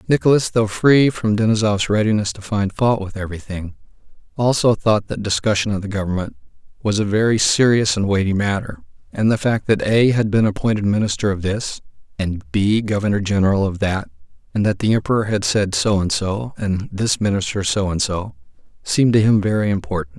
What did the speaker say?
Nicholas, though free from Denisov's readiness to find fault with everything, also thought that discussion of the government was a very serious and weighty matter, and the fact that A had been appointed minister of this, and B governor-general of that, and that the emperor had said so-and-so, and this minister so-and-so, seemed to him very important.